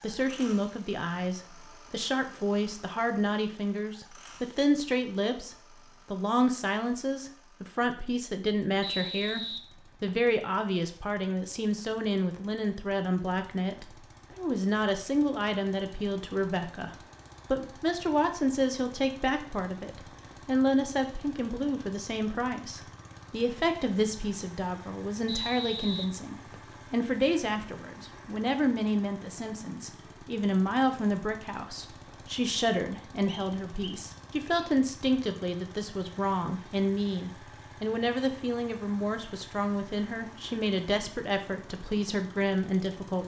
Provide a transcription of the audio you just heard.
The searching look of the eyes, the sharp voice, the hard knotty fingers, the thin straight lips, the long silences, the front piece that didn't match her hair, the very obvious parting that seemed sewn in with linen thread on black net. There was not a single item that appealed to Rebecca. But Mr. Watson says he'll take back part of it and let us have pink and blue for the same price. The effect of this piece of doggerel was entirely convincing, and for days afterwards, whenever Minnie meant the Simpsons, even a mile from the brick house, she shuddered and held her peace. She felt instinctively that this was wrong and mean, and whenever the feeling of remorse was strong within her, she made a desperate effort to please her grim and difficult